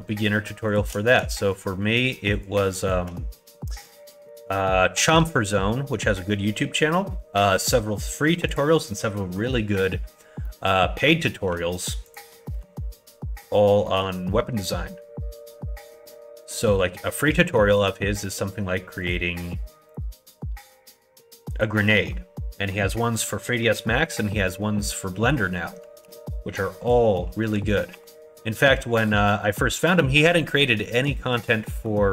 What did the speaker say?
beginner tutorial for that. So for me, it was Chomper Zone, which has a good YouTube channel, several free tutorials, and several really good paid tutorials, all on weapon design. So like a free tutorial of his is something like creating a grenade, and he has ones for 3ds Max and he has ones for Blender now, which are all really good. In fact, when I first found him, he hadn't created any content for